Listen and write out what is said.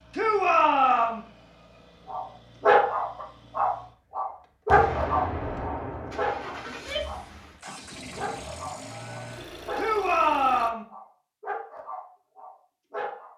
(no speech)